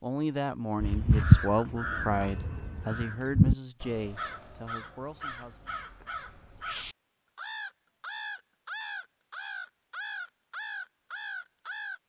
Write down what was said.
Only that morning he had swelled with pride as he heard Mrs. Jay tell her quarrelsome husband